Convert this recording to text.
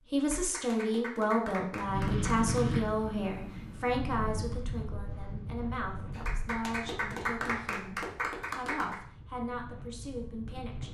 He was a sturdy, well-built lad with tousled yellow hair, frank eyes with a twinkle in them, and a mouth that was large and the turkey had cut off had not the pursued been panicked.